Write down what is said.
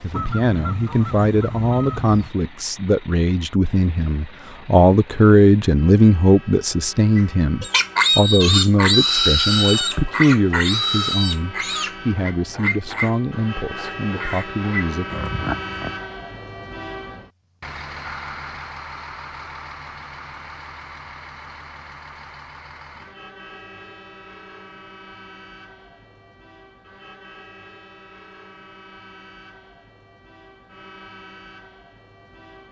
At the piano he confided all the conflicts that raged within him, all the courage and living hope that sustained him. Although his mode of expression was peculiarly his own, he had received a strong impulse from the popular music.